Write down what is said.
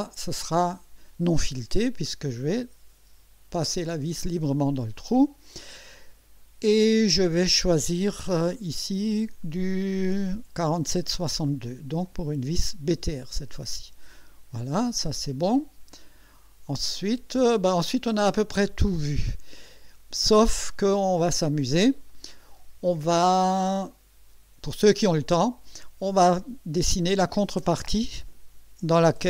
ce sera non fileté puisque je vais passer la vis librement dans le trou. Et je vais choisir ici du 47-62, donc pour une vis BTR cette fois-ci. Voilà, ça c'est bon. Ensuite, on a à peu près tout vu. Sauf qu'on va s'amuser. On va, pour ceux qui ont le temps, on va dessiner la contrepartie dans laquelle